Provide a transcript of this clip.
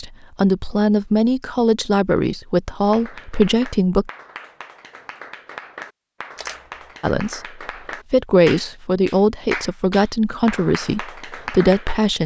on the plan of many college libraries with tall, projecting book balance. Fit grace for the old hates of forgotten controversy, the dead passion